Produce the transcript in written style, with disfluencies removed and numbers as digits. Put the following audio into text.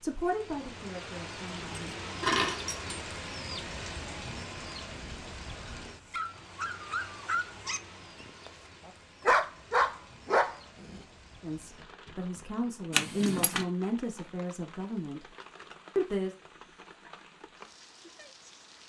Supported by the character but his counselor in the most momentous affairs of government. This